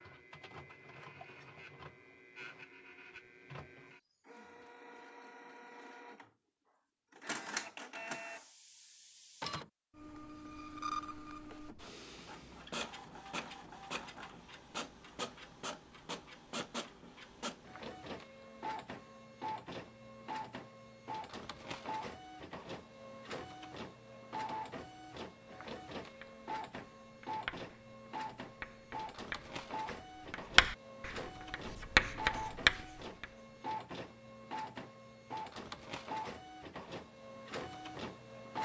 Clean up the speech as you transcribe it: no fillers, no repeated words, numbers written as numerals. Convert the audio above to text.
(no speech)